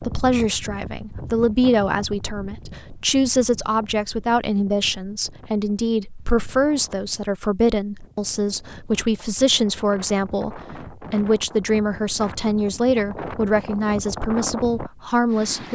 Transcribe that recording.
The pleasure-striving, the libido as we term it, chooses its objects without inhibitions, and indeed prefers those that are forbidden. Impulses which we physicians, for example, and which the dreamer herself 10 years later would recognize as permissible, harmless,